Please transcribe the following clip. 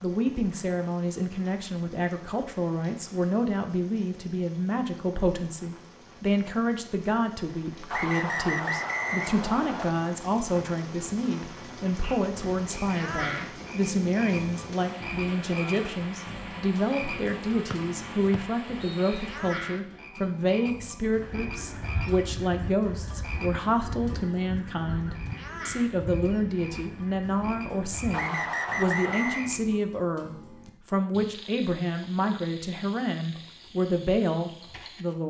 The weeping ceremonies in connection with agricultural rites were no doubt believed to be of magical potency. They encouraged the god to weep creative tears. The Teutonic gods also drank this mead, and poets were inspired by it. The Sumerians, like the ancient Egyptians, developed their deities who reflected the growth of culture from vague spirit groups which, like ghosts, were hostile to mankind. The seat of the lunar deity, Nannar or Sin, was the ancient city of Ur, from which Abraham migrated to Haran, where the Baal, the Lord,